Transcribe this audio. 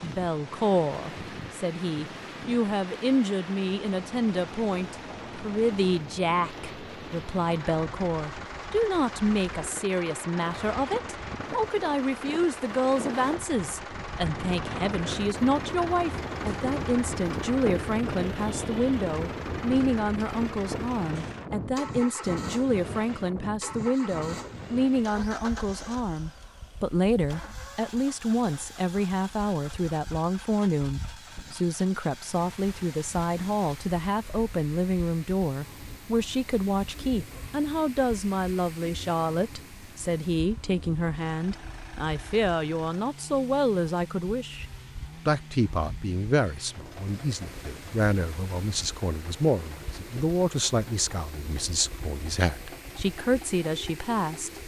"Belcour," said he, "you have injured me in a tender point." "Prithee, Jack," replied Belcour, "do not make a serious matter of it. How could I refuse the girl's advances? And thank heaven she is not your wife." At that instant Julia Franklin passed the window, leaning on her uncle's arm. At that instant Julia Franklin passed the window, leaning on her uncle's arm. But later, at least once every half hour through that long forenoon, Susan crept softly through the side hall to the half-open living-room door, where she could watch Keith. "And how does my lovely Charlotte?" said he, taking her hand. "I fear you are not so well as I could wish." Black Teapot, being very small and easily fit, ran over while Mrs. Corney was moralizing, with the water slightly scalding Mrs. Corney's hand. She curtsied as she passed,